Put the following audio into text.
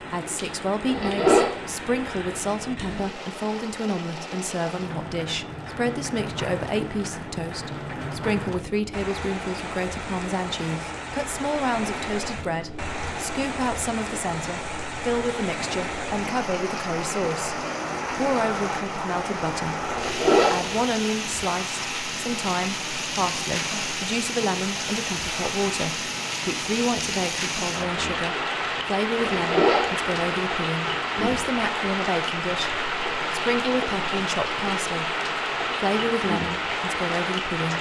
Add 6 well-beaten eggs, sprinkle with salt and pepper and fold into an omelette and serve on a hot dish. Spread this mixture over 8 pieces of toast. Sprinkle with 3 tablespoonfuls of grated Parmesan cheese. Cut small rounds of toasted bread, scoop out some of the centre, fill with the mixture and cover with the curry sauce. Pour over a cup of melted butter. Add 1 onion sliced, some thyme, parsley, the juice of a lemon and a cup of hot water. Beat 3 whites of eggs with Parmesan sugar. Flavour with lemon and spread over the pudding. Roast the mackerel in a baking dish. Sprinkle with pepper and chopped parsley. Flavour with lemon and spread over the pudding.